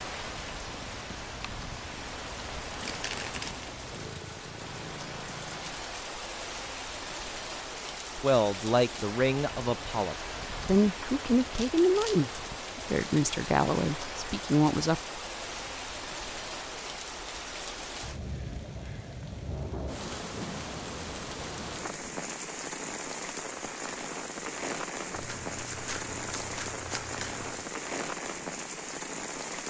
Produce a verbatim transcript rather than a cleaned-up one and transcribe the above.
Twelve, like the ring of Apollo. Then who can have taken the money? There's Mister Galloway, speaking what was up.